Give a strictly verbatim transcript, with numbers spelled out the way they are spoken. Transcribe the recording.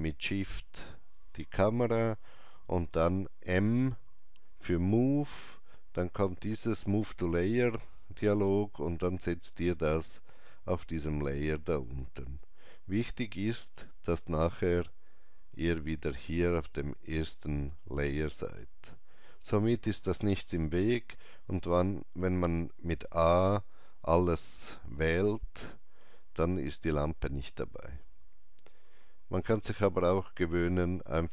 mit Shift die Kamera und dann M für Move, dann kommt dieses Move to Layer Dialog und dann setzt ihr das auf diesem Layer da unten. Wichtig ist, dass nachher ihr wieder hier auf dem ersten Layer seid. Somit ist das nichts im Weg, und wann, wenn man mit A alles wählt, dann ist die Lampe nicht dabei. Man kann sich aber auch gewöhnen, einfach